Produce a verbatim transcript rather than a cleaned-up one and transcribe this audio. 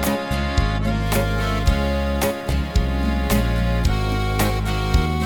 (no speech)